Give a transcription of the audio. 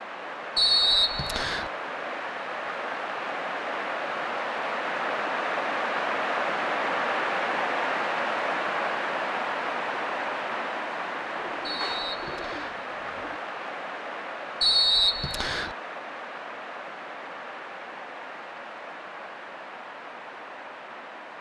(no speech)